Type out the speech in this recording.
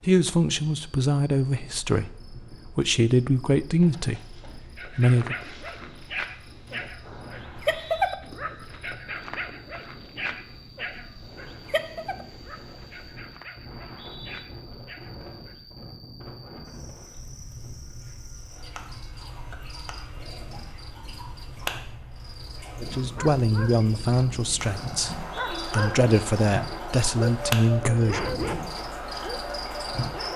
Hugh's function was to preside over history, which she did with great dignity. Many of them. Dwelling beyond the financial straits, and dreaded for their desolating incursion.